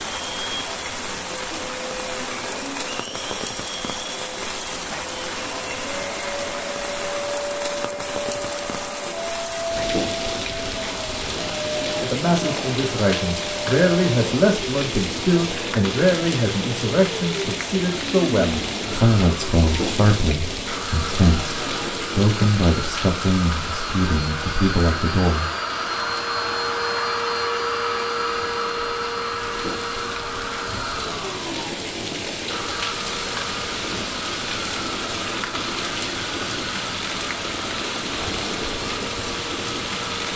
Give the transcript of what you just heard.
The masses in this writing rarely has less blood been spilled, and rarely has an insurrection succeeded so well. Crowds fall sharply and tense, broken by the scuffling and disputing of the people at the door.